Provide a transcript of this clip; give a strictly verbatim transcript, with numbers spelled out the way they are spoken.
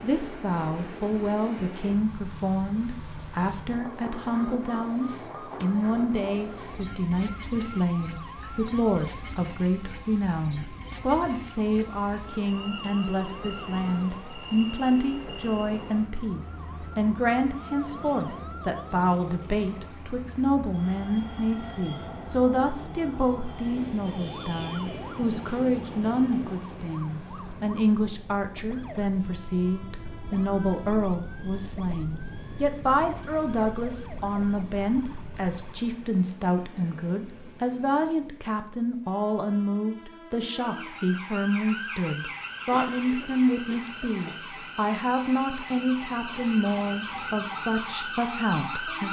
This vow full well the king performed, after at Humbledown in one day fifty knights were slain, with lords of great renown. God save our king, and bless this land in plenty, joy, and peace, and grant henceforth that foul debate twixt noble men may cease. So thus did both these nobles die, whose courage none could stain. An English archer then perceived the noble earl was slain. Yet bides Earl Douglas on the bent, as chieftain stout and good, as valiant captain all unmoved, the shock he firmly stood. Scotland can witness be, I have not any captain more of such account as